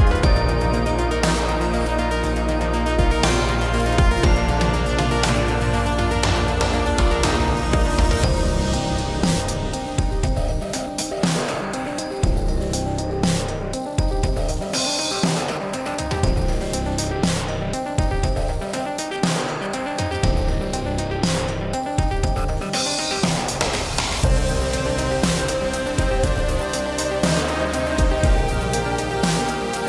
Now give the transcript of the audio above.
(no speech)